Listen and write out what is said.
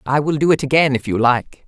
I will do it again if you like.